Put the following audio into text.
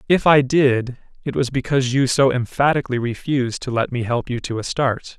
If I did, it was because you so emphatically refused to let me help you to a start.